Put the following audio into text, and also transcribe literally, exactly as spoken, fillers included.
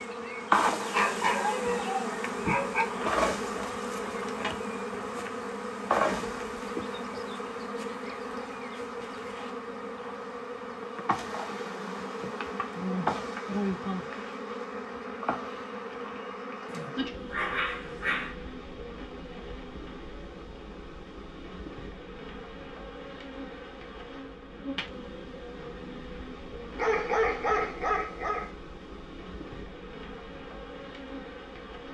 (no speech)